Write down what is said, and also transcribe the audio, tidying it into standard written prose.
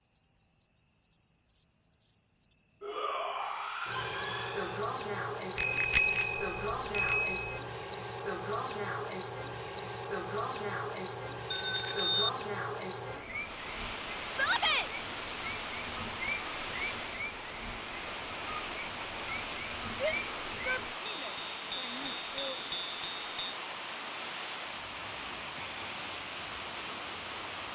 (no speech)